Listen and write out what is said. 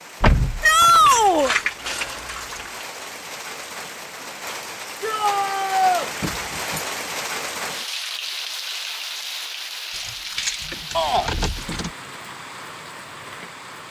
No! Oh!